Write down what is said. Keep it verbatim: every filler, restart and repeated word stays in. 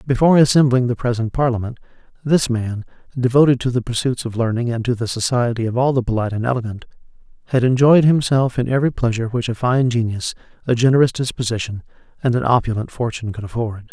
Before assembling the present Parliament, this man, devoted to the pursuits of learning and to the society of all the polite and elegant, had enjoyed himself in every pleasure which a fine genius, a generous disposition, and an opulent fortune could afford.